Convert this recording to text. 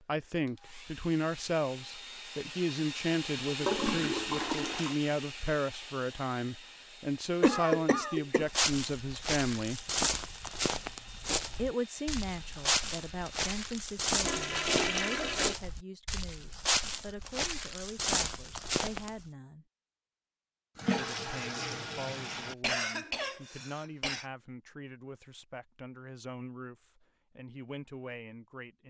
I think, between ourselves, that he is enchanted with a caprice which will keep me out of Paris for a time, and so silence the objections of his family. It would seem natural that about San Francisco Bay, the natives would have used canoes, but according to early travelers, they had none. The follies of a woman, he could not even have him treated with respect under his own roof, and he went away in great